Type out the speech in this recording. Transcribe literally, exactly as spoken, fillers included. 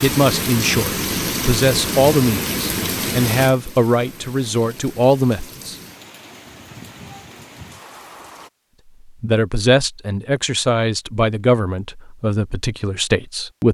It must, in short, possess all the means, and have a right to resort to all the methods that are possessed and exercised by the government of the particular states, with